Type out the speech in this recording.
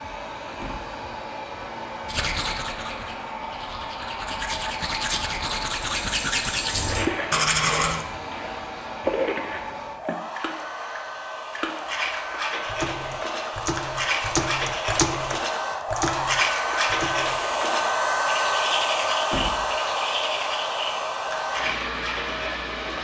(no speech)